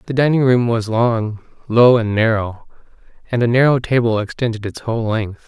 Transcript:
The dining room was long, low and narrow, and a narrow table extended its whole length.